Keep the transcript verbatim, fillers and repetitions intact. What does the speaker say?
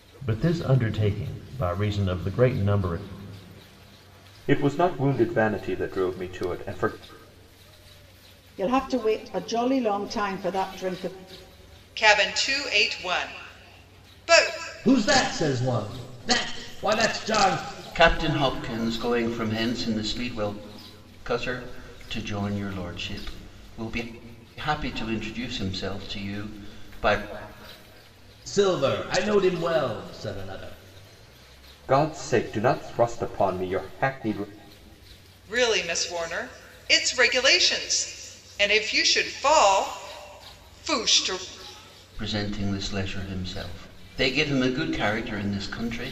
But this undertaking, by reason of the great number... It was not wounded vanity that drove me to it, and for... You'll have to wait a jolly long time for that drink of... Cabin two eight one. Boat! Who's that, says one. That? Why, that's John... Captain Hopkins going from hence in the Speedwell cutter to join your lordship. Will be happy to introduce himself to you by... Silver, I knowed him well, said another. God's sake, do not thrust upon me your hackneyed... Really, Miss Warner, it's regulations, and if you should fall... Foosh to... Presenting this leisure himself. They give him a good character in this country.